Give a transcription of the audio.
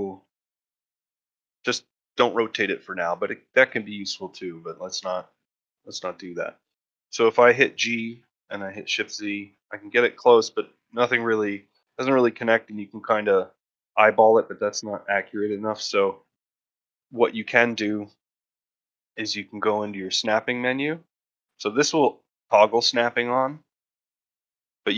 just don't rotate it for now, but that can be useful too, but let's not do that. So if I hit G and I hit Shift Z, I can get it close, but nothing really doesn't really connect, and you can kind of eyeball it, but that's not accurate enough. So what you can do is you can go into your snapping menu. So this will toggle snapping on, but